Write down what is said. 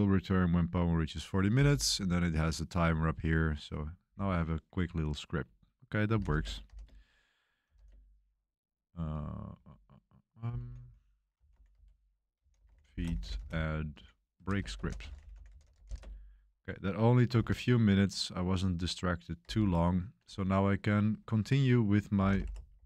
will return when Pomo reaches 40 minutes, and then it has a timer up here. So now I have a quick little script. Okay, that works. Feed add break script. Okay, that only took a few minutes. I wasn't distracted too long. So now I can continue with my